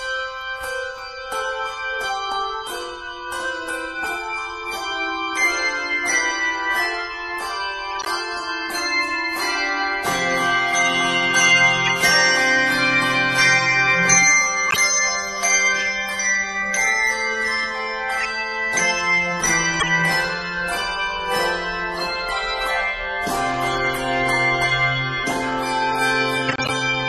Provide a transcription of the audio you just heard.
(no speech)